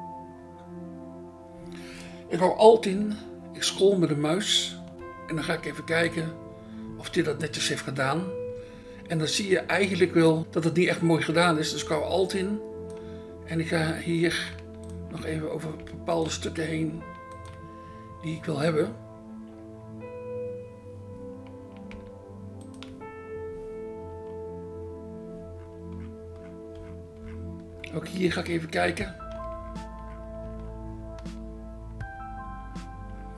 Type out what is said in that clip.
Ik hou alt in, ik scroll met de muis en dan ga ik even kijken of dit dat netjes heeft gedaan. En dan zie je eigenlijk wel dat het niet echt mooi gedaan is, dus ik hou alt in. En ik ga hier nog even over bepaalde stukken heen die ik wil hebben. Ook hier ga ik even kijken.